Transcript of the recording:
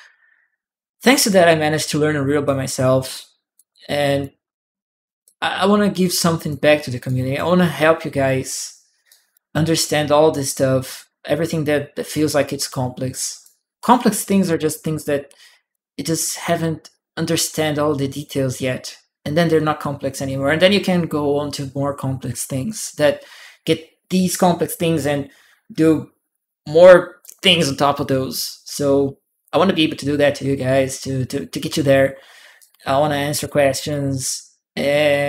Thanks to that, I managed to learn Unreal by myself, and I want to give something back to the community. I want to help you guys understand all this stuff, everything that feels like it's complex. Complex things are just things that you just haven't understand all the details yet, and then they're not complex anymore. And then you can go on to more complex things that get these complex things and do more things on top of those. So I want to be able to do that to you guys, to get you there. I want to answer questions, and